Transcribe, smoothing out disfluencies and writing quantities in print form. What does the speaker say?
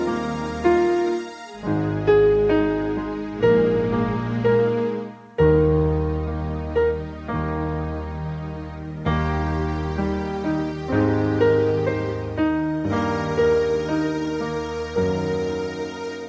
(no speech)